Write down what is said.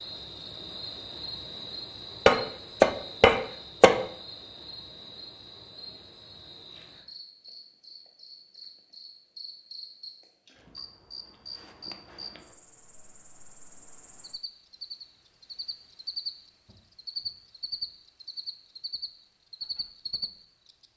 (no speech)